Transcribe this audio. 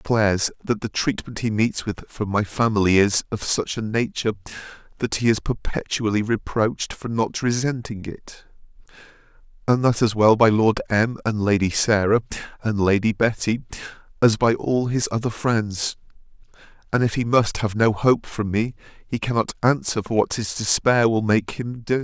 declares that the treatment he meets with from my family is of such a nature that he is perpetually reproached for not resenting it, and that as well by Lord M. and Lady Sarah and Lady Betty, as by all his other friends. And if he must have no hope from me, he cannot answer for what his despair will make him do.